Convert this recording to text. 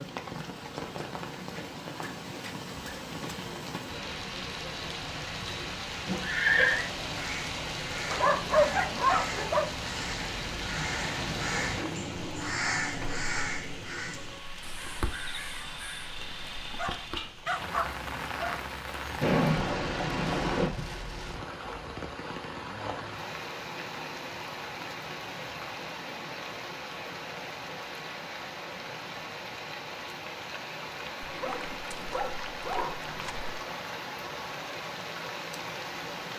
(no speech)